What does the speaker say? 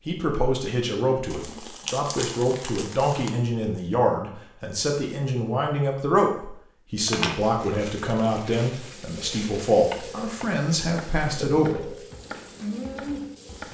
He proposed to hitch a rope to it, drop this rope to a donkey engine in the yard, and set the engine winding up the rope. He said the block would have to come out then, and the steeple fall. Our friends have passed it over.